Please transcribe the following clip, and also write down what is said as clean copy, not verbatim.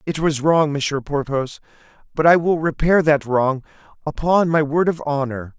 It was wrong, Monsieur Porthos, but I will repair that wrong upon my word of honor.